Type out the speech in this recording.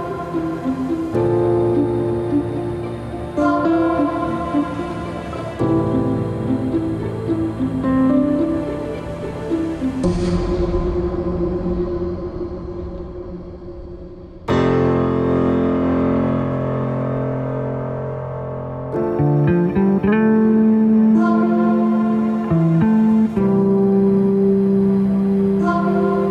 (no speech)